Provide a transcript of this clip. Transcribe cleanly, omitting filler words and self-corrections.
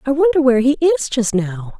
I wonder where he is just now.